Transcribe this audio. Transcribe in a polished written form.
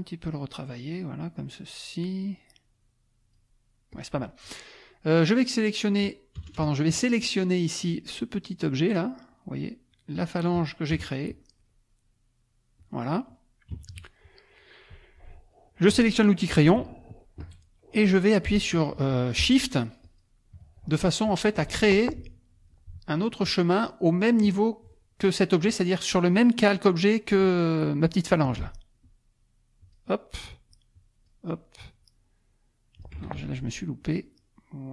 Un petit peu le retravailler, voilà, comme ceci. Ouais, c'est pas mal. Je vais sélectionner ici ce petit objet là. Vous voyez, la phalange que j'ai créée. Voilà. Je sélectionne l'outil crayon et je vais appuyer sur Shift de façon en fait à créer un autre chemin au même niveau que cet objet, c'est-à-dire sur le même calque objet que ma petite phalange là. Hop, hop. Alors là, je me suis loupé.